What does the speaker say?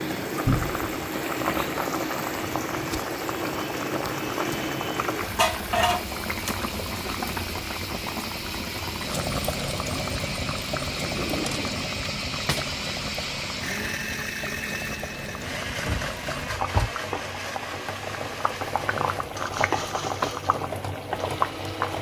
(no speech)